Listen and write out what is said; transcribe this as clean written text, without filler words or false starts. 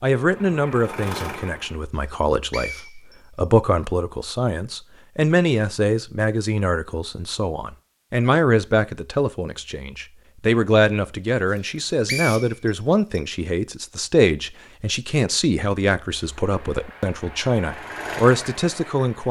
I have written a number of things in connection with my college life, a book on political science, and many essays, magazine articles, and so on. And Myra is back at the telephone exchange. They were glad enough to get her, and she says now that if there's one thing she hates, it's the stage, and she can't see how the actresses put up with it. Central China, or a statistical inquiry.